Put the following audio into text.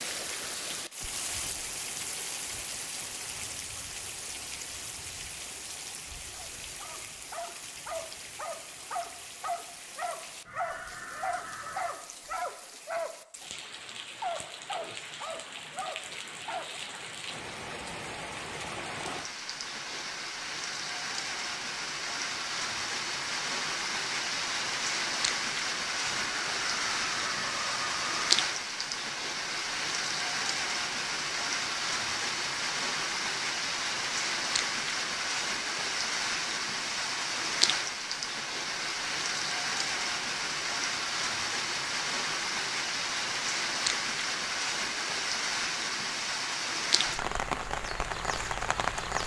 (no speech)